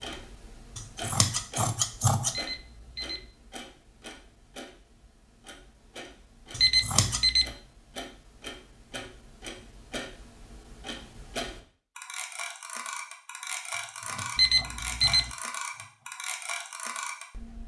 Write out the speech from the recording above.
(no speech)